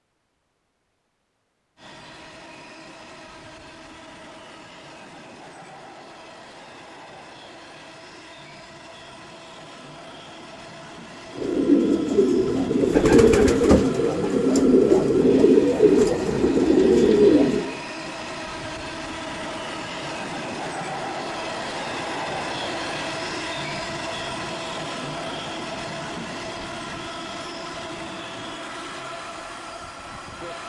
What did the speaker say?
(no speech)